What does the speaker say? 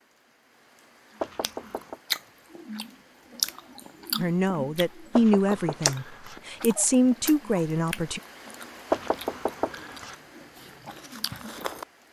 Or know that he knew everything. It seemed too great an opportunity.